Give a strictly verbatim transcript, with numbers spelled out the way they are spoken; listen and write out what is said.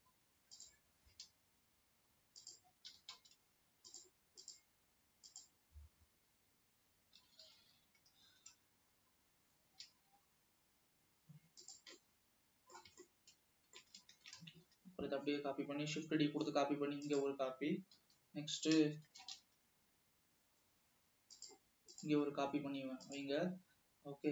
அப்படியே காப்பி பண்ணி shift D கொடுத்து காப்பி பண்ணி இங்க ஒரு காப்பி, நெக்ஸ்ட் இங்க ஒரு காப்பி பண்ணி வைங்க. ஓகே,